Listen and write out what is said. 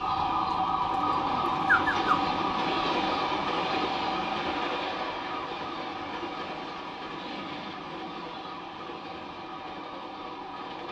(no speech)